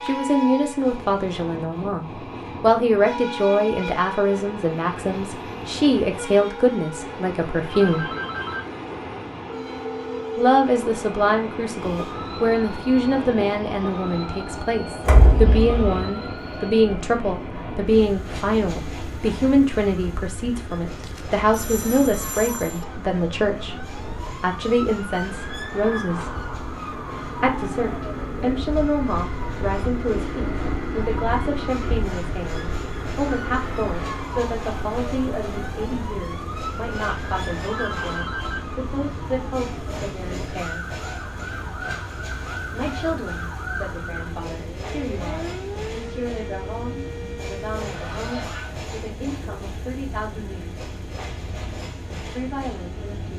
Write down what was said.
She was in unison with Father Gillenormand. While he erected joy into aphorisms and maxims, she exhaled goodness like a perfume. Love is the sublime crucible wherein the fusion of the man and the woman takes place. The being one, the being triple, the being final, the human trinity proceeds from it. The house was no less fragrant than the church. After the incense, roses. At dessert, M. Gillenormand, rising to his feet, with a glass of champagne in his hand, over half full, so that the quality of his 80 years might not cause an overflow, proposed the hope of the married pair. "My children," said the grandfather, "here you are, Monsieur de Baron, Madame de Baron, with an income of 30,000 livres. 3 violins